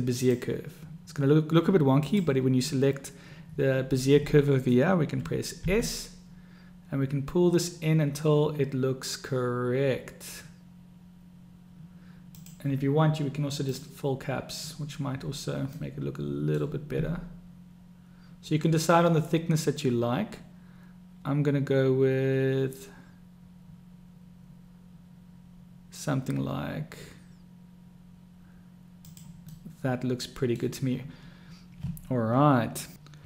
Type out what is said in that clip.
Bezier curve. It's going to look a bit wonky, but when you select the Bezier curve over here, we can press S and we can pull this in until it looks correct. And if you want, we can also just full caps, which might also make it look a little bit better. So you can decide on the thickness that you like. I'm going to go with something like that. Looks pretty good to me. All right.